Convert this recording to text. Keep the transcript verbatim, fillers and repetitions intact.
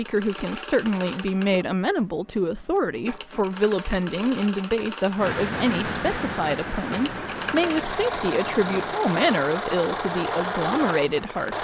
speaker who can certainly be made amenable to authority for vilipending in debate the heart of any specified opponent, may with safety attribute all manner of ill to the agglomerated heart